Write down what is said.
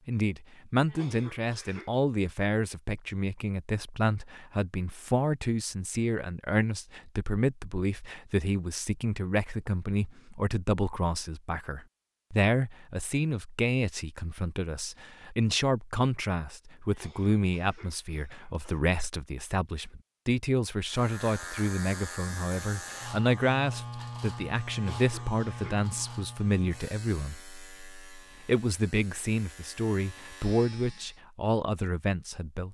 Indeed, Manton's interest in all the affairs of picture-making at this plant had been far too sincere and earnest to permit the belief that he was seeking to wreck the company or to double-cross his backer. There, a scene of gaiety confronted us, in sharp contrast with the gloomy atmosphere of the rest of the establishment. Details were shouted out through the megaphone, however, and I grasped that the action of this part of the dance was familiar to everyone. It was the big scene of the story toward which all other events had built.